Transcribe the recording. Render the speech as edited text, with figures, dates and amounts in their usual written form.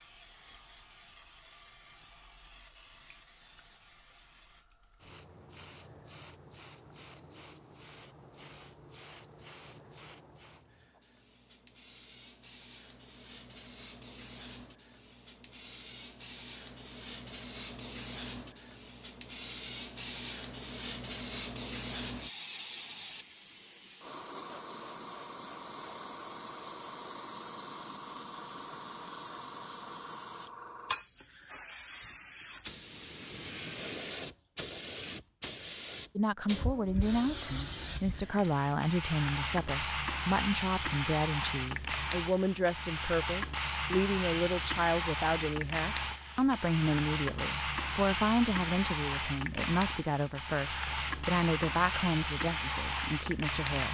Did not come forward in the announcements. Mr. Carlyle entertained them to supper, mutton chops and bread and cheese. A woman dressed in purple, leading a little child without any hat. I'll not bring him in immediately, for if I am to have an interview with him, it must be got over first. But I may go back home to the justices and keep Mr. Hale.